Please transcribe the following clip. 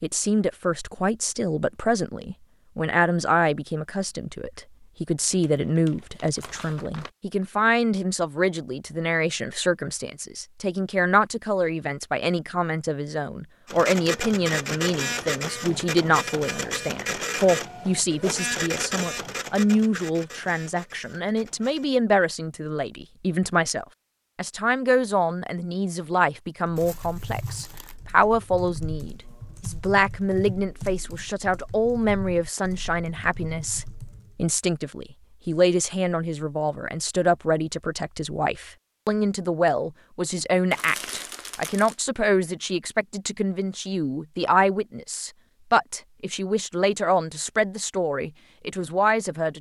It seemed at first quite still, but presently, when Adam's eye became accustomed to it, he could see that it moved, as if trembling. He confined himself rigidly to the narration of circumstances, taking care not to color events by any comment of his own, or any opinion of the meaning of things which he did not fully understand. For, you see, this is to be a somewhat unusual transaction, and it may be embarrassing to the lady, even to myself. As time goes on and the needs of life become more complex, power follows need. His black, malignant face will shut out all memory of sunshine and happiness. Instinctively, he laid his hand on his revolver and stood up ready to protect his wife. Falling into the well was his own act. I cannot suppose that she expected to convince you, the eyewitness, but if she wished later on to spread the story, it was wise of her to